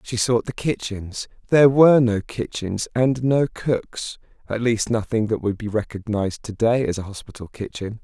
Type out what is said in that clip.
She sought the kitchens. There were no kitchens and no cooks, at least nothing that would be recognised today as a hospital kitchen.